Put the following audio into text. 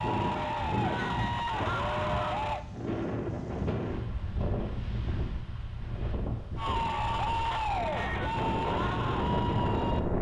(no speech)